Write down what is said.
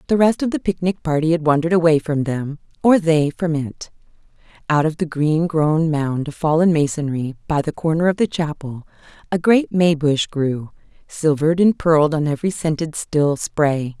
The rest of the picnic party had wandered away from them, or they from it. Out of the green-grown mound of fallen masonry by the corner of the chapel, a great maybush grew, silvered and pearled on every scented still spray.